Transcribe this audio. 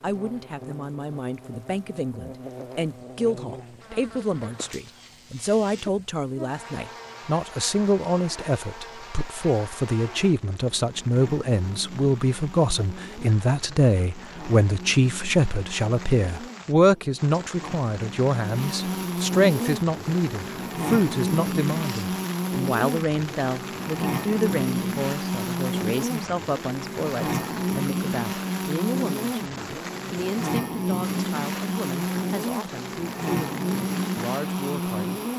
I wouldn't have them on my mind for the Bank of England and Guildhall, paved with Lombard Street. And so I told Charlie last night. Not a single honest effort put forth for the achievement of such noble ends will be forgotten in that day when the chief shepherd shall appear. Work is not required at your hands. Strength is not needed. Fruit is not demanded. And while the rain fell, looking through the rain, Horace saw the horse raise himself up on his forelegs and look about. Being a woman, and the instinct of dog, child, and woman has often proved true. Large war party